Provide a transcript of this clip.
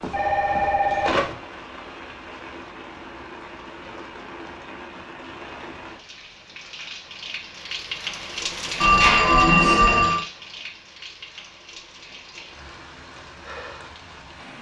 (no speech)